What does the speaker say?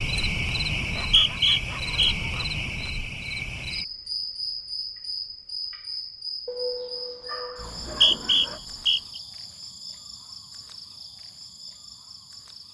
(no speech)